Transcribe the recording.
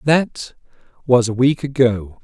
That was a week ago.